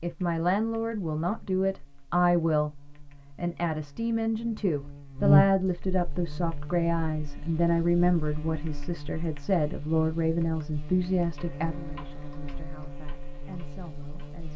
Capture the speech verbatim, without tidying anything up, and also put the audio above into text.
If my landlord will not do it, I will. And add a steam engine too." The lad lifted up those soft grey eyes, and then I remembered what his sister had said of Lord Ravenel's enthusiastic admiration of Mister Halifax, and Selma, as